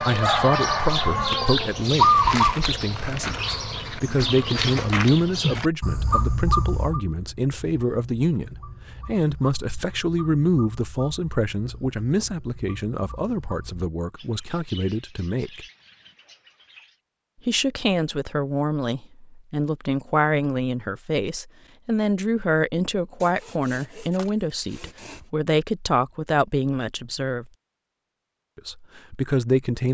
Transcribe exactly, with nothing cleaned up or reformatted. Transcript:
I have thought it proper to quote at length these interesting passages, because they contain a luminous abridgment of the principal arguments in favor of the Union, and must effectually remove the false impressions which a misapplication of other parts of the work was calculated to make. He shook hands with her warmly, and looked inquiringly in her face, and then drew her into a quiet corner in a window seat, where they could talk without being much observed. Because they contain